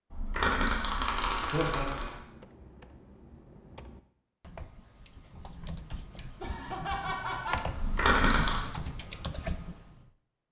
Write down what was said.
(no speech)